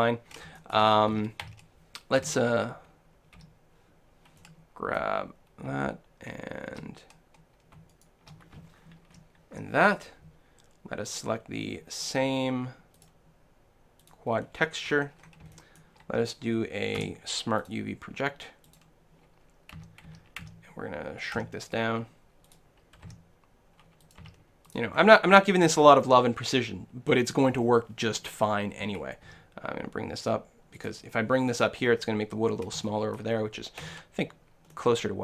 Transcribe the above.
Let's grab that and that. Let us select the same quad texture. Let us do a smart UV project. And we're gonna shrink this down. You know, I'm not giving this a lot of love and precision, but it's going to work just fine anyway. I'm gonna bring this up because if I bring this up here, it's gonna make the wood a little smaller over there, which is, I think, closer to what